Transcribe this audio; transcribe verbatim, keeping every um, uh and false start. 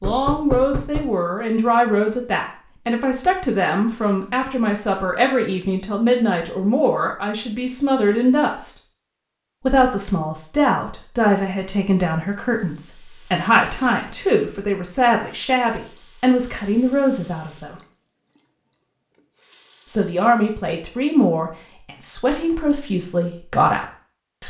Long roads they were, and dry roads at that. And if I stuck to them from after my supper every evening till midnight or more, I should be smothered in dust. Without the smallest doubt, Diva had taken down her curtains. And high time, too, for they were sadly shabby, and was cutting the roses out of them. So the army played three more, and sweating profusely, got out.